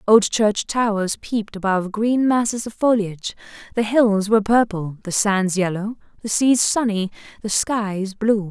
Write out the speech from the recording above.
Old church towers peeped above green masses of foliage. The hills were purple, the sands yellow, the seas sunny, the skies blue.